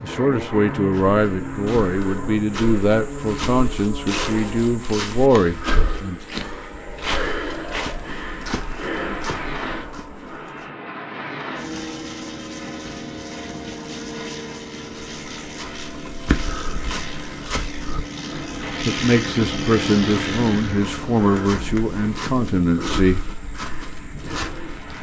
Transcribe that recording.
The shortest way to arrive at glory would be to do that for conscience which we do for glory. It makes this person disown his former virtue and continency.